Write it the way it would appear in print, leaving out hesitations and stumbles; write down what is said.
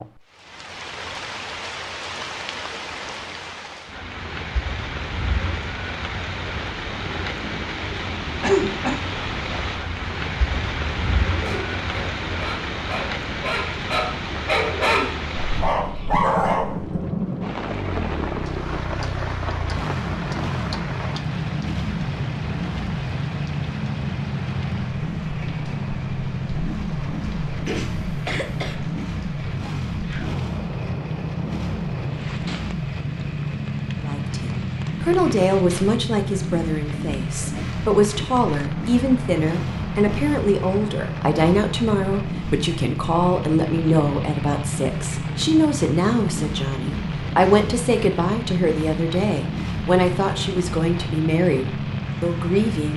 Colonel Dale was much like his brother in face, but was taller, even thinner, and apparently older. I dine out tomorrow, but you can call and let me know at about 6. She knows it now, said Johnny. I went to say goodbye to her the other day, when I thought she was going to be married. Though grieving,